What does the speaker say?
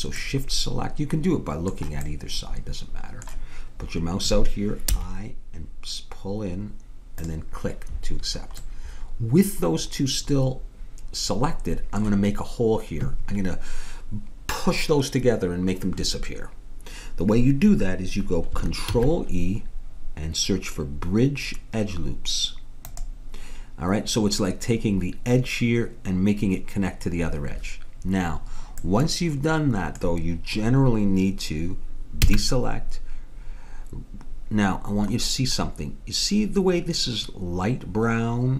So shift select, you can do it by looking at either side, doesn't matter. Put your mouse out here, and pull in, and then click to accept. With those two still selected, I'm going to make a hole here. I'm going to push those together and make them disappear. The way you do that is you go Control E and search for Bridge Edge Loops. All right, so it's like taking the edge here and making it connect to the other edge. Now, once you've done that, though, you generally need to deselect. Now, I want you to see something. You see the way this is light brown